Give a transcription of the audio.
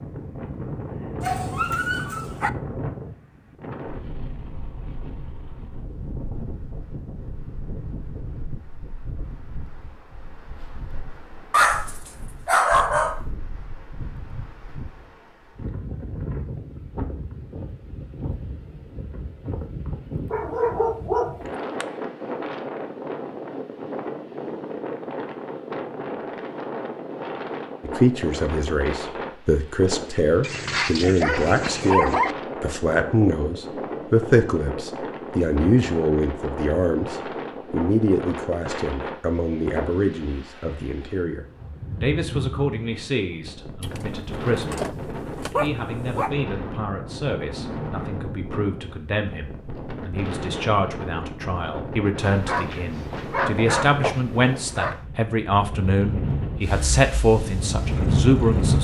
Features of his race: the crisp hair, the nearly black skin, the flattened nose, the thick lips, the unusual length of the arms, immediately classed him among the aborigines of the interior. Davis was accordingly seized and committed to prison. He having never been in the pirate service, nothing could be proved to condemn him, and he was discharged without a trial. He returned to the inn, to the establishment whence that every afternoon he had set forth in such exuberance of